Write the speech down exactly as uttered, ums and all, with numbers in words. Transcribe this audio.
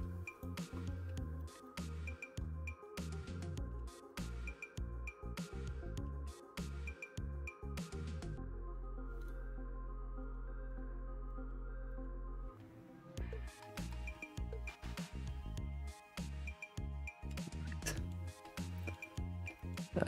(no speech)